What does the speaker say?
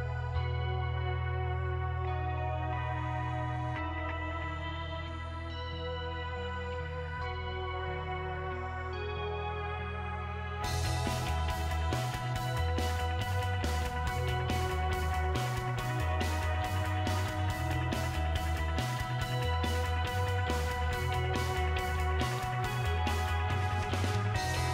(no speech)